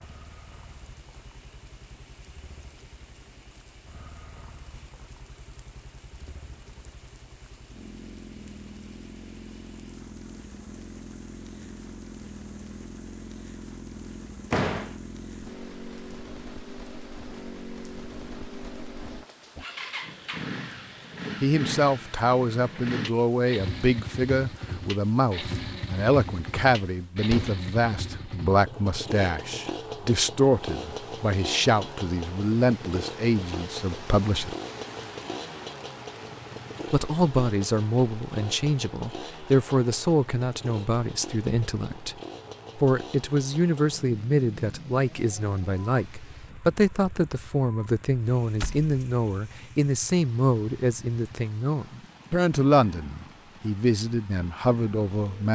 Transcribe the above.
He himself towers up in the doorway, a big figure with a mouth, an eloquent cavity beneath a vast black mustache, distorted by his shout to these relentless agents of publishing. But all bodies are mobile and changeable, therefore the soul cannot know bodies through the intellect. For it was universally admitted that like is known by like, but they thought that the form of the thing known is in the knower in the same mode as in the thing known. Returned to London, he visited and hovered over